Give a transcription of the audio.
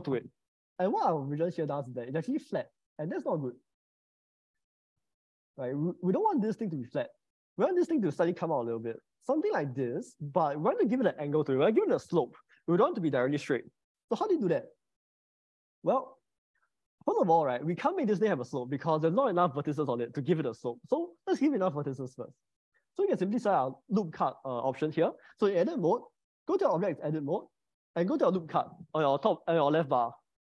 to it. And what our region here does is that it actually flat, and that's not good. Right? We don't want this thing to be flat. We want this thing to slightly come out a little bit. Something like this, but we want to give it an angle to it. We want to give it a slope. We don't want it to be directly straight. So how do you do that? Well, first of all, right, we can't make this thing have a slope because there's not enough vertices on it to give it a slope. So let's give enough vertices first. So you can simply select our loop cut option here. So in edit mode, go to our object's edit mode and go to our loop cut on your top and your left bar.